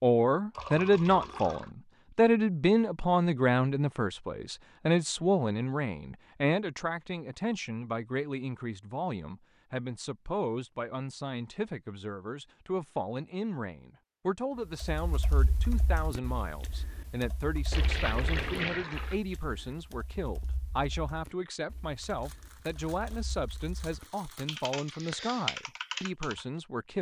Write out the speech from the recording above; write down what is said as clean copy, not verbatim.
or that it had not fallen, that it had been upon the ground in the first place, and had swollen in rain, and, attracting attention by greatly increased volume, had been supposed by unscientific observers to have fallen in rain. We're told that the sound was heard 2,000 miles, and that 36,380 persons were killed. I shall have to accept myself that gelatinous substance has often fallen from the sky. 80 persons were killed.